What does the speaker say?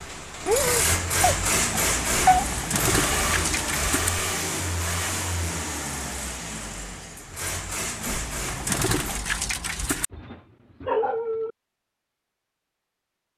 (no speech)